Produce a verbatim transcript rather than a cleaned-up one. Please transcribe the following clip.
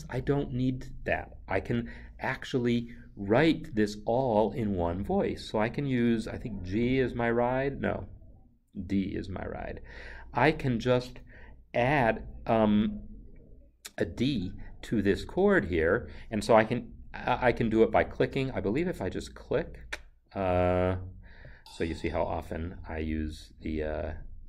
I don't need that. I can actually write this all in one voice. So I can use, I think G is my ride. No, D is my ride. I can just add um, a D to this chord here, and so I can I can do it by clicking. I believe if I just click, uh, so you see how often I use the uh,